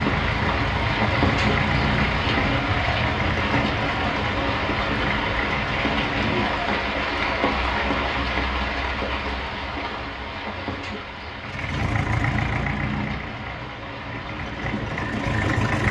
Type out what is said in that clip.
(no speech)